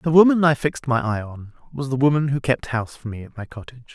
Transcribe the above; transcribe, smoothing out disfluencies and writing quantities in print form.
The woman I fixed my eye on was the woman who kept house for me at my cottage.